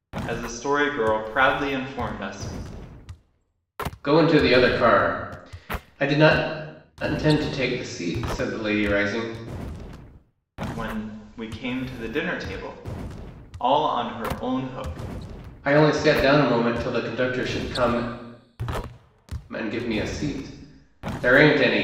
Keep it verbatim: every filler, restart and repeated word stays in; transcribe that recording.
as the story girl proudly informed us. Go into the other car. I did not intend to take the seat, said the lady, rising. When we came to the dinner table, all on her own hook. I only sat down a moment till the conductor should come and give me a seat. There ain't any